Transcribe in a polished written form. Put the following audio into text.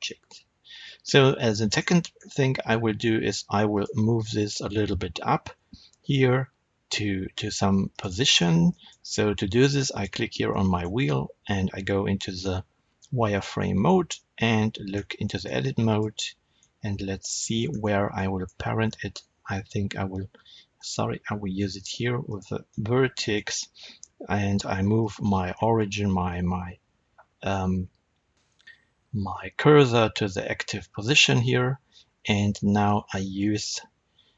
object. So as a second thing I will do is I will move this a little bit up here to some position. So to do this, I click here on my wheel and I go into the wireframe mode and look into the edit mode, and let's see where I will parent it. I think I will use it here with a vertex, and I move my origin, my cursor to the active position here, and now I use